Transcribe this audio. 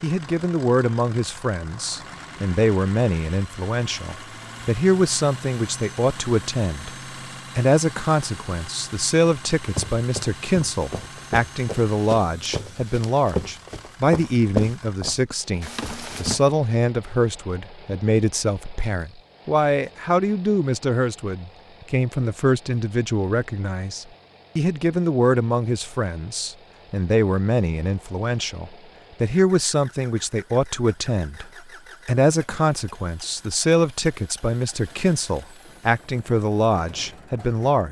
He had given the word among his friends, and they were many and influential, that here was something which they ought to attend, and as a consequence the sale of tickets by Mr. Kinsale, acting for the lodge, had been large. By the evening of the 16th, the subtle hand of Hurstwood had made itself apparent. "Why, how do you do, Mr. Hurstwood?" came from the first individual recognized. He had given the word among his friends, and they were many and influential, that here was something which they ought to attend, and as a consequence the sale of tickets by Mr. Kinsale, acting for the lodge, had been large.